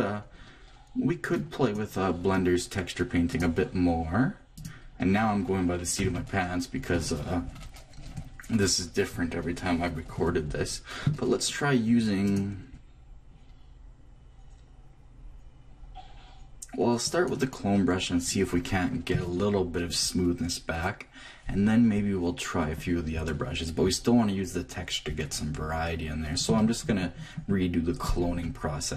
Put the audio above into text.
we could play with Blender's texture painting a bit more. And now I'm going by the seat of my pants because this is different every time I've recorded this. But let's try using... Well, I'll start with the clone brush and see if we can't get a little bit of smoothness back. And then maybe we'll try a few of the other brushes. But we still want to use the texture to get some variety in there. So I'm just going to redo the cloning process.